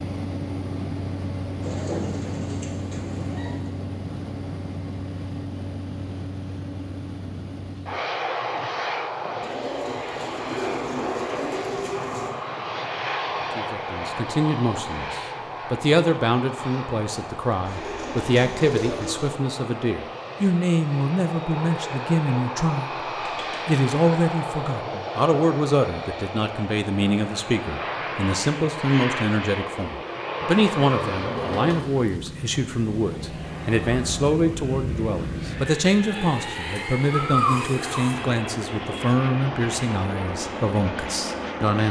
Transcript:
Continued motionless, but the other bounded from the place at the cry with the activity and swiftness of a deer. Your name will never be mentioned again in your tribe. It is already forgotten. Not a word was uttered that did not convey the meaning of the speaker in the simplest and most energetic form. Beneath one of them, a line of warriors issued from the woods and advanced slowly toward the dwellings. But the change of posture had permitted Duncan to exchange glances with the firm and piercing eyes of Uncas.